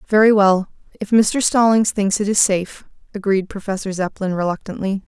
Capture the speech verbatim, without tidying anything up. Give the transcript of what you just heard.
Very well, if Mister Stallings thinks it is safe, agreed Professor Zeppelin reluctantly.